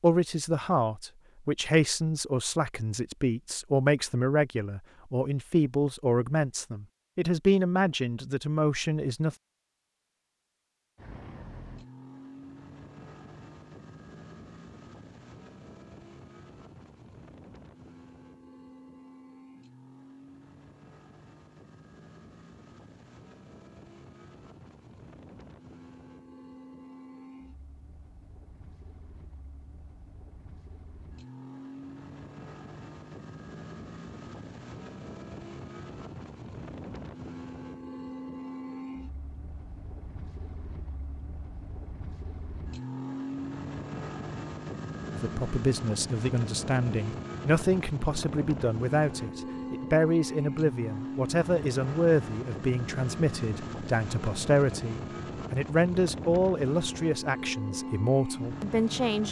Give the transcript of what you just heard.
or it is the heart, which hastens or slackens its beats, or makes them irregular, or enfeebles or augments them. It has been imagined that emotion is nothing the proper business of the understanding. Nothing can possibly be done without it. It buries in oblivion whatever is unworthy of being transmitted down to posterity, and it renders all illustrious actions immortal. Been changed